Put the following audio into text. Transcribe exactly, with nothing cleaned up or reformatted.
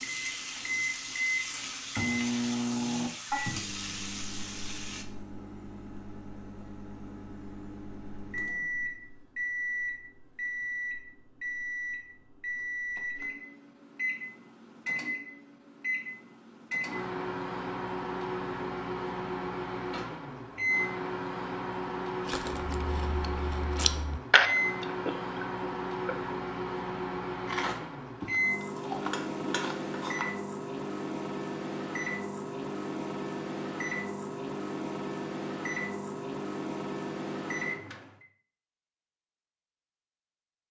(no speech)